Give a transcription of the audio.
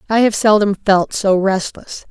I have seldom felt so restless.